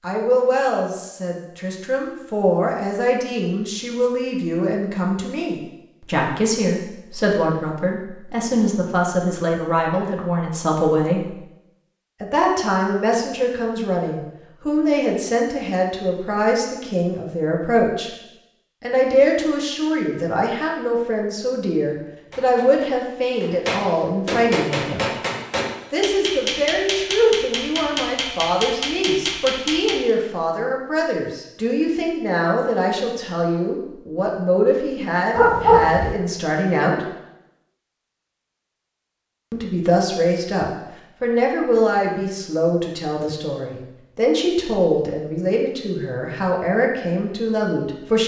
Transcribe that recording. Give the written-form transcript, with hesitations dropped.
I will well, said Tristram, for, as I deem, she will leave you and come to me. Jack is here, said Lord Rufford, as soon as the fuss of his late arrival had worn itself away. At that time a messenger comes running, whom they had sent ahead to apprise the king of their approach. And I dare to assure you that I have no friend so dear that I would have feigned at all in fighting with him. This is the very truth, and you are my father's niece, for he and your father are brothers. Do you think now that I shall tell you what motive he had in starting out? To be thus raised up, for never will I be slow to tell the story. Then she told and related to her how Eric came to La Lutte, for she